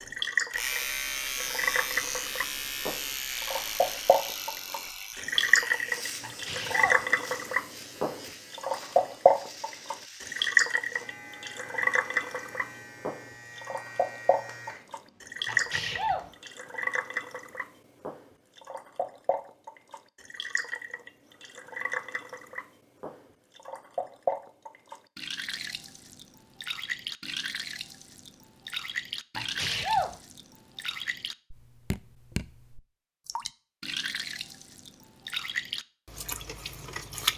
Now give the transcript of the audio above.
(no speech)